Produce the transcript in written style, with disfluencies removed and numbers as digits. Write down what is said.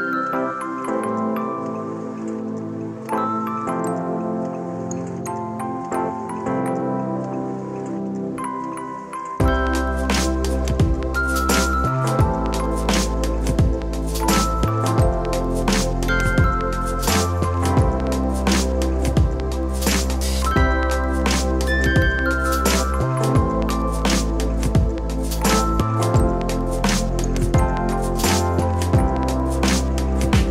(no speech)